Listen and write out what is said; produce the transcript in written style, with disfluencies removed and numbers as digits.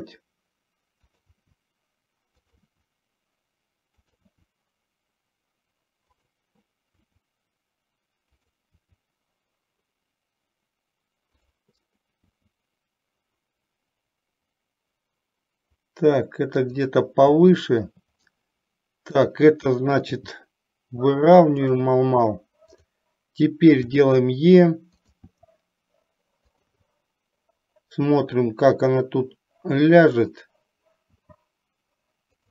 Так, это где-то повыше. Так, это значит выравниваем мал-мал. Теперь делаем Е. Смотрим, как она тут ляжет.